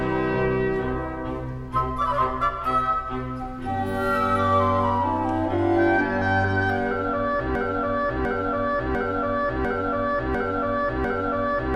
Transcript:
(no speech)